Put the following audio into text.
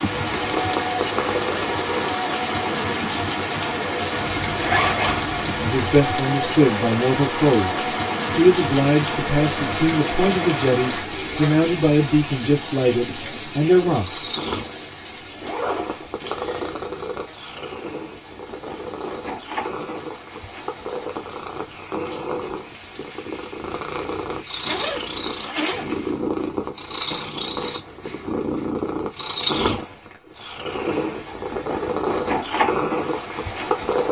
It is best understood by mortal foes. He is obliged to pass between the point of the jetty, surrounded by a beacon just lighted, and their rocks.